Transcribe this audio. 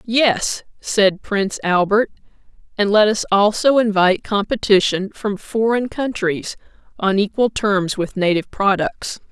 "Yes," said Prince Albert, "and let us also invite competition from foreign countries on equal terms with native products."